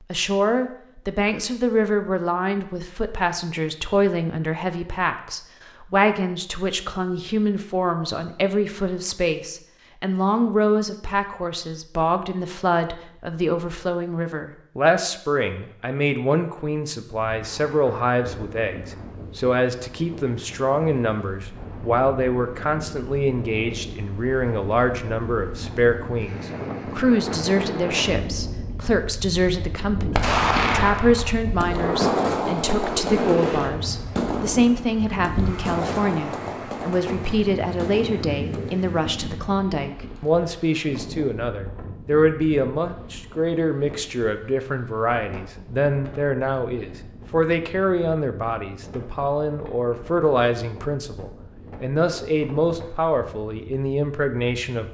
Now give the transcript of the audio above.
Ashore, the banks of the river were lined with foot passengers toiling under heavy packs, wagons to which clung human forms on every foot of space, and long rows of pack horses bogged in the flood of the overflowing river. Last spring, I made one queen supply several hives with eggs, so as to keep them strong in numbers, while they were constantly engaged in rearing a large number of spare queens. Crews deserted their ships, clerks deserted the company, trappers turned miners, and took to the gold bars. The same thing had happened in California, and was repeated at a later day in the rush to the Klondike. One species to another, there would be a much greater mixture of different varieties than there now is, for they carry on their bodies the pollen or fertilizing principle, and thus aid most powerfully in the impregnation of